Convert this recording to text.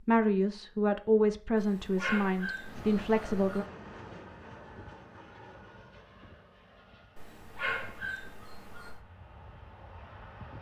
Marius, who had always present to his mind the inflexible